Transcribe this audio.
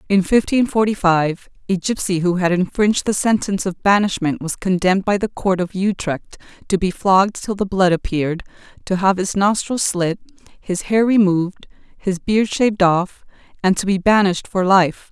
In 1545, a gypsy who had infringed the sentence of banishment was condemned by the court of Utrecht to be flogged till the blood appeared, to have his nostrils slit, his hair removed, his beard shaved off, and to be banished for life.